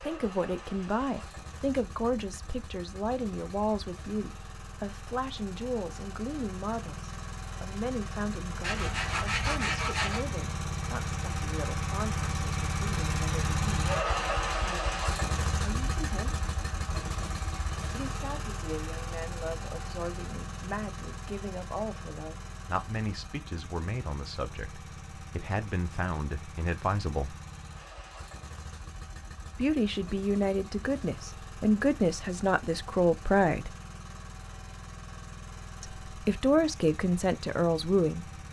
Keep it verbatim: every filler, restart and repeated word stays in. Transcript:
Think of what it can buy. Think of gorgeous pictures lighting your walls with beauty, of flashing jewels and gleaming marbles, of many fountain gardens, of homes fit to live in, not stuffy little farmhouses with windows under the eaves. Are you content? It is sad to see a young man love absorbingly, madly, giving up all for love. Not many speeches were made on the subject. It had been found inadvisable. Beauty should be united to goodness, and goodness has not this cruel pride. If Doris gave consent to Earl's wooing,